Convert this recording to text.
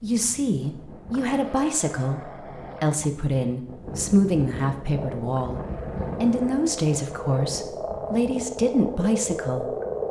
You see, you had a bicycle, Elsie put in, smoothing the half-papered wall. And in those days, of course, ladies didn't bicycle.